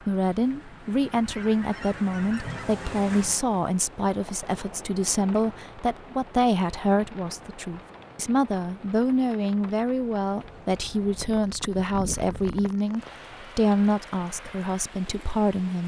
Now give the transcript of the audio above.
Nureddin, re-entering at that moment, they plainly saw, in spite of his efforts to dissemble, that what they had heard was the truth. His mother, though knowing very well that he returned to the house every evening, dare not ask her husband to pardon him.